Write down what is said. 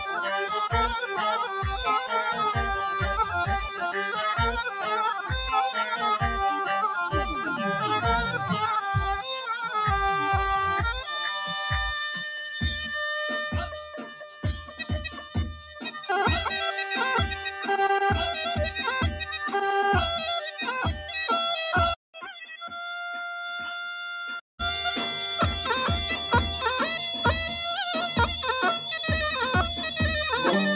(no speech)